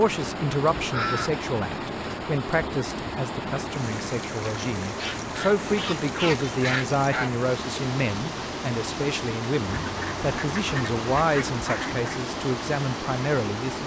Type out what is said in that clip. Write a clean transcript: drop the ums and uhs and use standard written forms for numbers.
cautious interruption of the sexual act, when practiced as the customary sexual regime, so frequently causes the anxiety neurosis in men, and especially in women, that physicians are wise in such cases to examine primarily this